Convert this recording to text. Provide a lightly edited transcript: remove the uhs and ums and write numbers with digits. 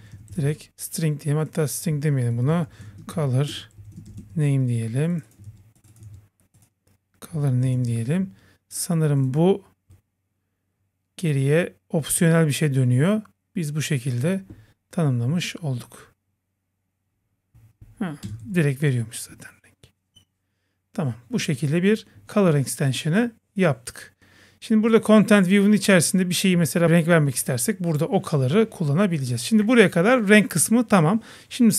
Direkt string diyeyim. Hatta string demeyelim buna. Color name diyelim. Color name diyelim. Sanırım bu geriye opsiyonel bir şey dönüyor. Biz bu şekilde tanımlamış olduk. Direkt veriyormuş zaten renk. Tamam. Bu şekilde bir color extension'ı yaptık. Şimdi burada content view'un içerisinde bir şeyi mesela renk vermek istersek burada o color'ı kullanabileceğiz. Şimdi buraya kadar renk kısmı tamam. Şimdi